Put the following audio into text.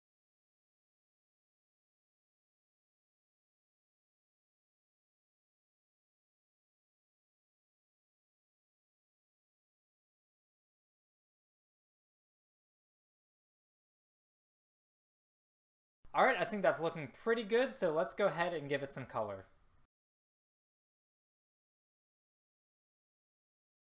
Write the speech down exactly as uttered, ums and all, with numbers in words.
All right, I think that's looking pretty good, so let's go ahead and give it some color.